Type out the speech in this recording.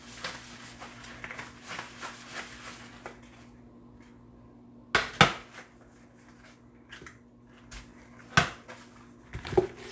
(no speech)